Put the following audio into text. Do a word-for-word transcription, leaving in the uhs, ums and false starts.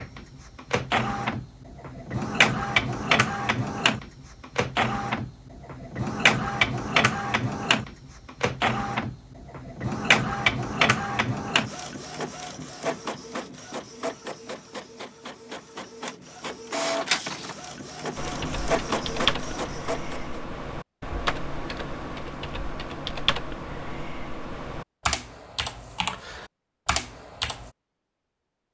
(no speech)